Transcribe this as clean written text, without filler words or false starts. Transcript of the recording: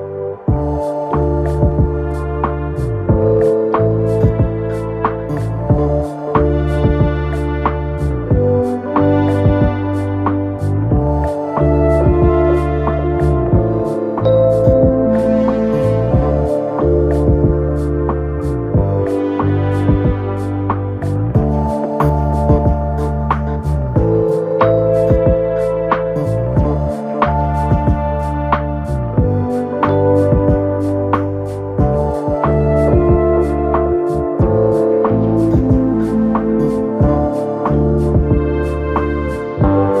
(no speech)